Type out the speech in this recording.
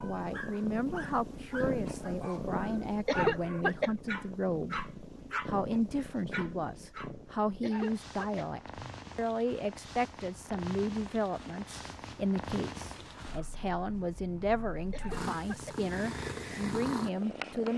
Why, remember how curiously O'Brien acted when we hunted the robe, how indifferent he was, how he used dialect. I really expected some new developments in the case, as Helen was endeavoring to find Skinner and bring him to the